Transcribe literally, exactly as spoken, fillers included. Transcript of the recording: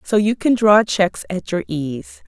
so you can draw checks at your ease.